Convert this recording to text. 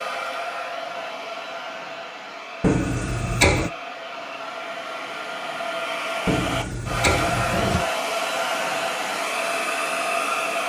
(no speech)